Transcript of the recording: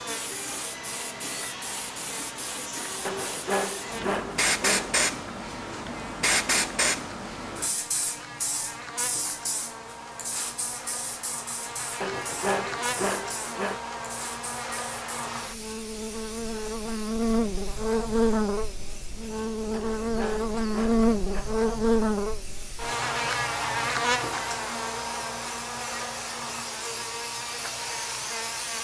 (no speech)